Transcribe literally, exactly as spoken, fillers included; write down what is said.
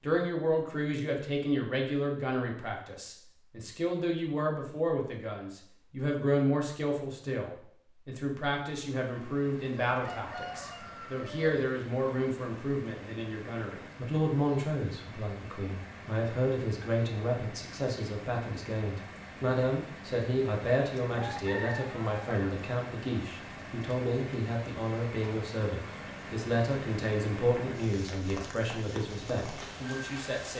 During your world cruise, you have taken your regular gunnery practice, and skilled though you were before with the guns, you have grown more skillful still, and through practice you have improved in battle tactics, though here there is more room for improvement than in your gunnery. But Lord Montrose, replied the Queen, I have heard of his great and rapid successes of battles gained. Madame, said he, I bear to your Majesty a letter from my friend the Count de Guiche, who told me he had the honour of being your servant. This letter contains important news and the expression of his respect, from which you set sail.